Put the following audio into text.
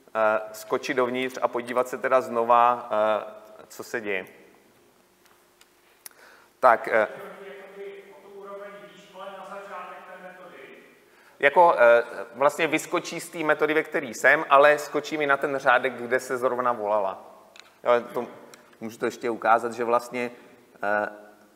skočit dovnitř a podívat se teda znova, co se děje. Tak, jako vlastně vyskočí z té metody, ve které jsem, ale skočí mi na ten řádek, kde se zrovna volala. Jo, to můžu to ještě ukázat, že vlastně